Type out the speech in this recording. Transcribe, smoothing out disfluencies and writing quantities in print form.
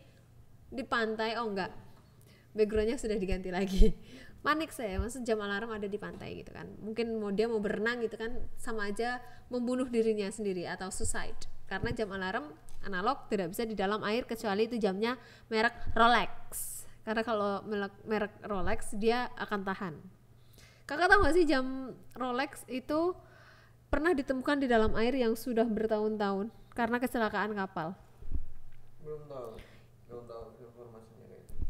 Di pantai, oh enggak, backgroundnya sudah diganti lagi. Panik saya, maksud jam alarm ada di pantai gitu kan. Mungkin dia mau berenang gitu kan, sama aja membunuh dirinya sendiri atau suicide. Karena jam alarm analog tidak bisa di dalam air kecuali itu jamnya merek Rolex. Karena kalau merek Rolex dia akan tahan. Kakak tahu gak sih jam Rolex itu pernah ditemukan di dalam air yang sudah bertahun-tahun karena kecelakaan kapal? Belum tahu informasinya kayak itu.